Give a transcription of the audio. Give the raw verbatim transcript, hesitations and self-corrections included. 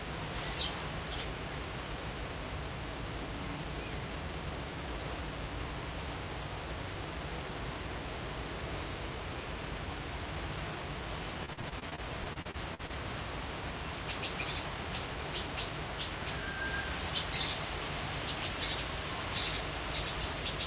(no speech)